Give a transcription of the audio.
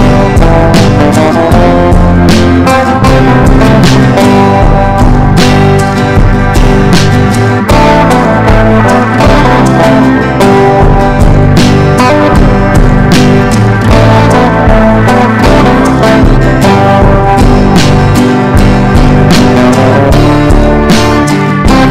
(no speech)